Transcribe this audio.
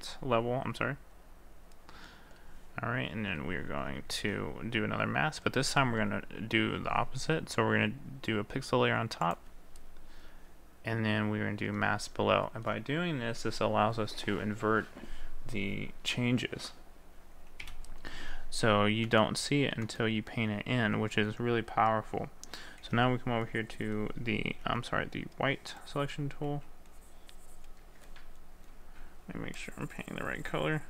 level, I'm sorry. Alright, and then we're going to do another mask, but this time we're going to do the opposite. So we're going to do a pixel layer on top, and then we're going to do mask below. And by doing this, this allows us to invert the changes. So you don't see it until you paint it in, which is really powerful. So now we come over here to the, the white selection tool. Let me make sure I'm painting the right color.